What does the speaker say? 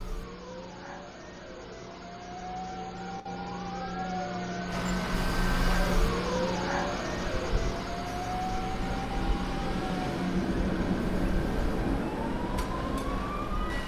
(no speech)